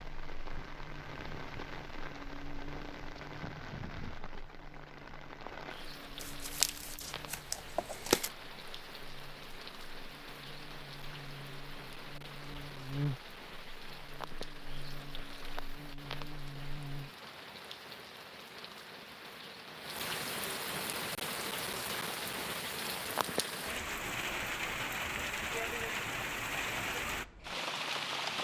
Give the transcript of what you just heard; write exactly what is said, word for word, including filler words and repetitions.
(no speech)